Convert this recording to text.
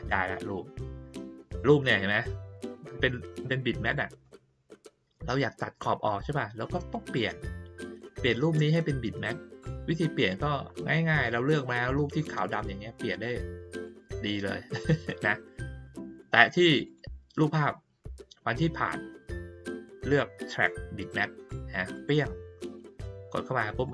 ได้แล้วรูปเนี่ยเห็นไหมเป็นบิตแมทอ่ะเราอยากตัดขอบออกใช่ป่ะแล้วก็ต้องเปลี่ยนรูปนี้ให้เป็นบิตแมทวิธีเปลี่ยนก็ง่ายๆเราเลือกมาแล้วรูปที่ขาวดำอย่างเงี้ยเปลี่ยนได้ดีเลย นะแต่ที่รูปภาพวันที่ผ่านเลือก track bitmap นะเปี้ยงกดเข้ามาปุ๊บ